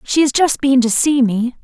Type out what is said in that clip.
She's just been to see me.